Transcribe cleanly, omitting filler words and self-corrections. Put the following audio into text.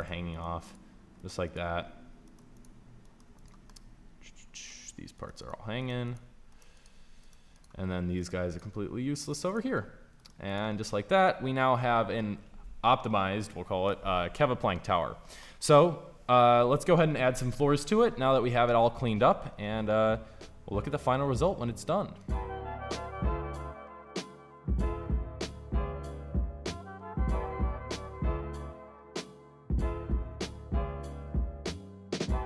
hanging off just like that. These parts are all hanging. And then these guys are completely useless over here. And just like that, we now have an optimized, we'll call it, Kevaplank tower. So let's go ahead and add some floors to it now that we have it all cleaned up, and we'll look at the final result when it's done.